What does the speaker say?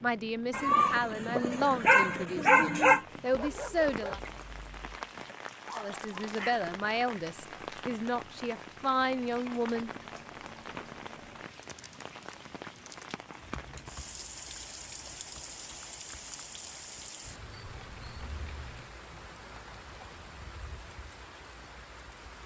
My dear Mrs. Allen, I long to introduce you. They will be so delighted. This is Isabella, my eldest. Is not she a fine young woman?